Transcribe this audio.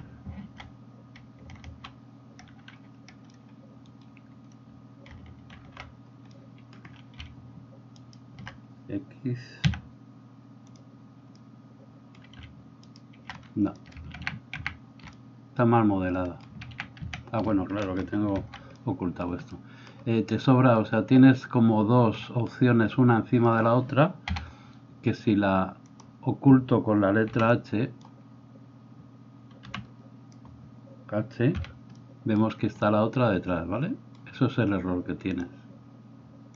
X. No. Está mal modelada. Ah, bueno, claro que tengo ocultado esto. Te sobra, o sea, tienes como dos opciones, una encima de la otra, que si la oculto con la letra H, vemos que está la otra detrás, ¿vale? Eso es el error que tienes.